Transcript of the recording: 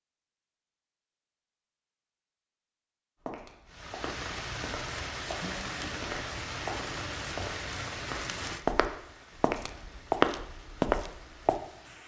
(no speech)